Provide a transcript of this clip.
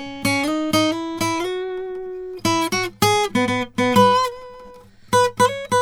(no speech)